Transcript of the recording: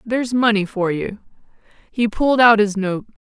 There's money for you." He pulled out his note.